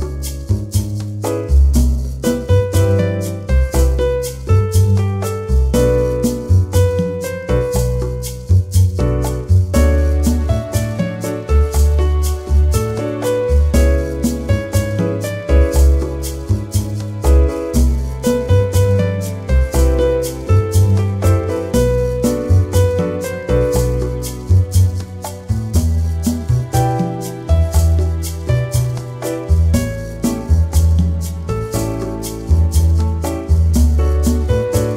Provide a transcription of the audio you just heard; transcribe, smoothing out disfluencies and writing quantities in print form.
(no speech)